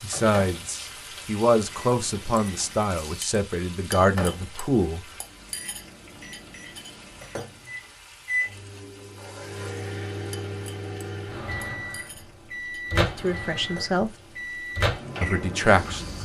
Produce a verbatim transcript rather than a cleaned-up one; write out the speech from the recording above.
Besides, he was close upon the stile which separated the garden of the pool. To refresh himself. Of her detraction.